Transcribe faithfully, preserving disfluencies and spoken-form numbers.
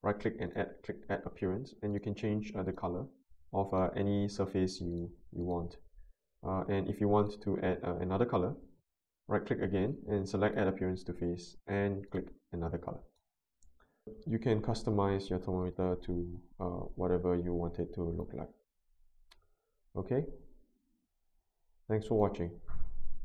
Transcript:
right click and add, click add appearance, and you can change uh, the color of uh, any surface you, you want. Uh, and if you want to add uh, another color, right click again and select add appearance to face and click another color. You can customize your thermometer to uh, whatever you want it to look like. Okay, thanks for watching.